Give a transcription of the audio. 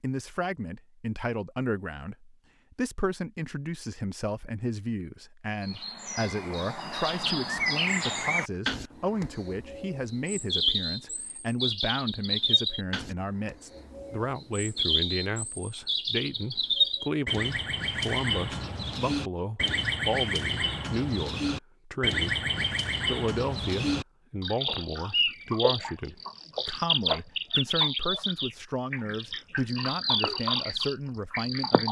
In this fragment, entitled Underground, this person introduces himself and his views, and, as it were, tries to explain the causes owing to which he has made his appearance and was bound to make his appearance in our midst. The route lay through Indianapolis, Dayton, Cleveland, Columbus, Buffalo, Albany, New York, Trenton, Philadelphia, and Baltimore to Washington. Calmly, concerning persons with strong nerves who do not understand a certain refinement of